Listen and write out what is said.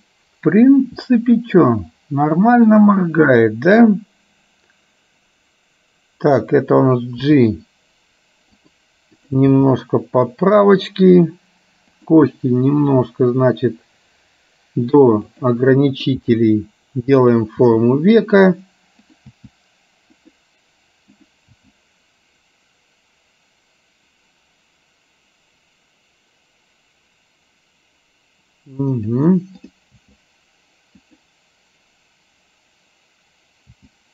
В принципе, что? Нормально моргает, да? Так, это у нас G. Немножко поправочки. Кости немножко, значит, до ограничителей делаем форму века. Угу.